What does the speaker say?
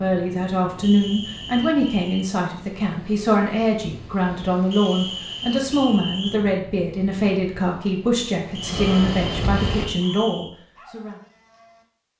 early that afternoon, and when he came in sight of the camp he saw an air jeep grounded on the lawn, and a small man with a red beard in a faded khaki bush jacket sitting on the bench by the kitchen door.